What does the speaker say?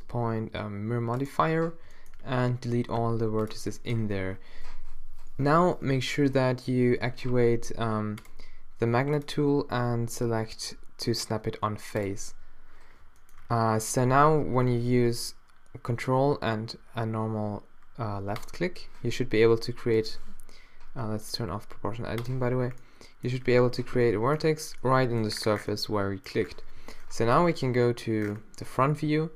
point mirror modifier and delete all the vertices in there. Now make sure that you activate the magnet tool and select to snap it on face. So now when you use Control and a normal left click, you should be able to create, let's turn off proportional editing by the way, you should be able to create a vertex right on the surface where we clicked. So now we can go to the front view